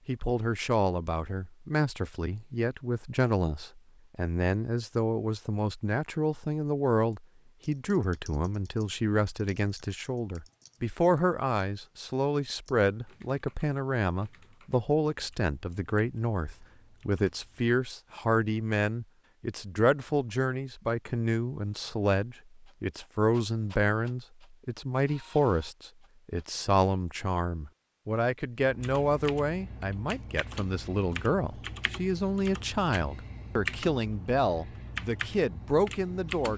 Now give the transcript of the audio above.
He pulled her shawl about her, masterfully, yet with gentleness, and then, as though it was the most natural thing in the world, he drew her to him until she rested against his shoulder. Before her eyes slowly spread, like a panorama, the whole extent of the great North, with its fierce, hardy men, its dreadful journeys by canoe and sledge, its frozen barrens, its mighty forests, its solemn charm. What I could get no other way, I might get from this little girl. She is only a child. Her killing bell. The kid broke in the door